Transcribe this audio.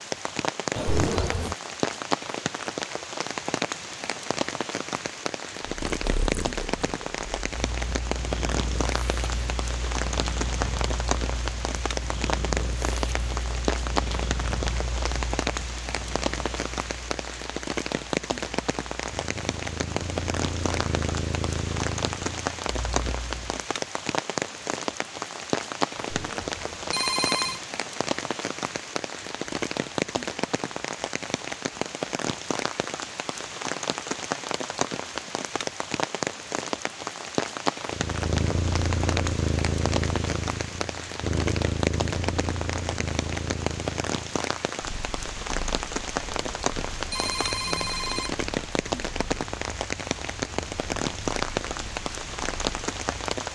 (no speech)